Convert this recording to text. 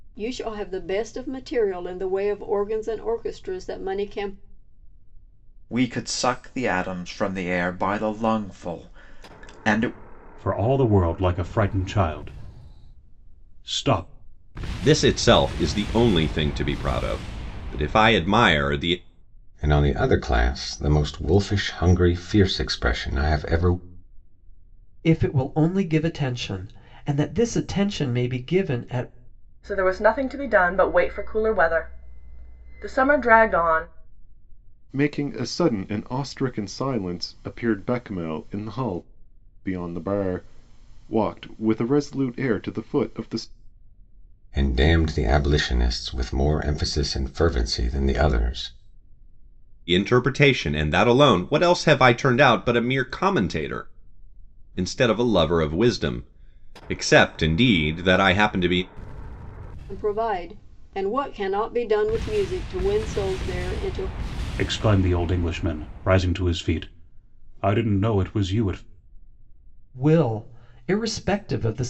You shall have the best of material in the way of organs and orchestras that money can. We could suck the atoms from the air by the lungful, and it... For all the world like a frightened child. Stop. This itself is the only thing to be proud of. But if I admire the... And on the other class, the most wolfish, hungry, fierce expression I have ever... If it will only give attention, and that this attention may be given at... So there was nothing to be done but wait for cooler weather. The summer dragged on. Making a sudden and awe-stricken silence, appeared Bechamel in the hall beyond the bar, walked with a resolute air to the foot of the... And damned the abolitionists with more emphasis and fervency than the others. Interpretation, and that alone, what else have I turned out but a mere commentator, instead of a lover of wisdom, except, indeed, that I happen to be... And provide, and what cannot be done with music to win souls there into... exclaimed the old Englishman, rising to his feet. I didn't know it was you at... Will, irrespective of the